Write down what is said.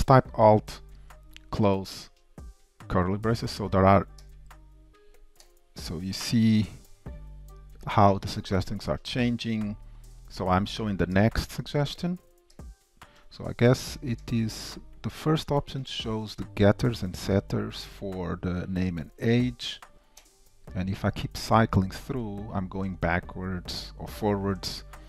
type alt close curly braces. So you see how the suggestions are changing. So I'm showing the next suggestion. So I guess it is the first option shows the getters and setters for the name and age. And if I keep cycling through, I'm going backwards or forwards.